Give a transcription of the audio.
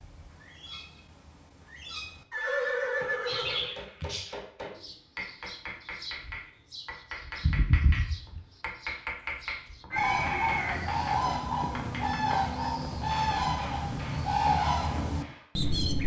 (no speech)